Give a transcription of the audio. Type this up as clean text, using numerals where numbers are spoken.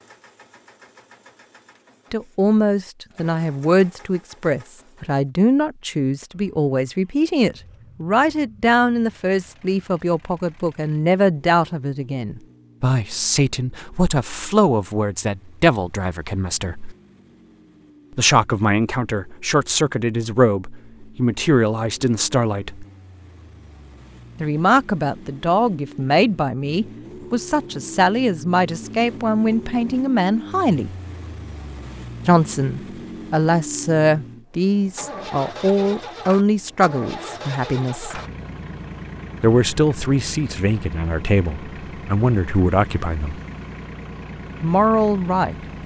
almost than I have words to express, but I do not choose to be always repeating it. Write it down in the first leaf of your pocketbook and never doubt of it again. By Satan, what a flow of words that devil driver can muster. The shock of my encounter short-circuited his robe. He materialized in the starlight. The remark about the dog, if made by me, was such a sally as might escape one when painting a man highly. Johnson, alas, sir, these are all only struggles for happiness. There were still 3 seats vacant at our table. I wondered who would occupy them. Moral right